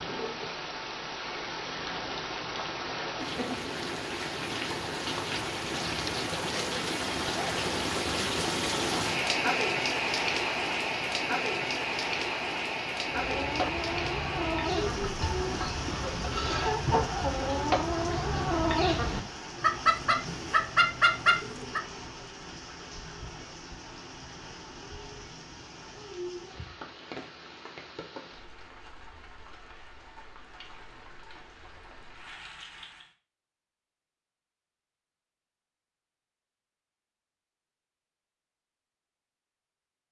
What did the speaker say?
(no speech)